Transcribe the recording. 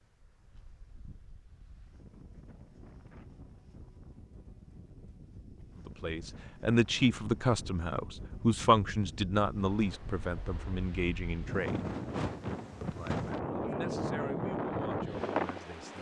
Place and the chief of the custom house, whose functions did not in the least prevent them from engaging in trade. If necessary, we will watch over them as they sleep.